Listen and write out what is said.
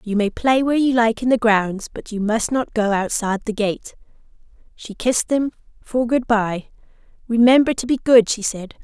You may play where you like in the grounds, but you must not go outside the gate." She kissed them for goodbye. "Remember to be good," she said.